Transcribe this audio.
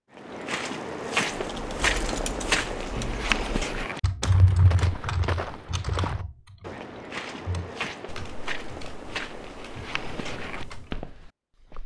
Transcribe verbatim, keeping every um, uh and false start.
(no speech)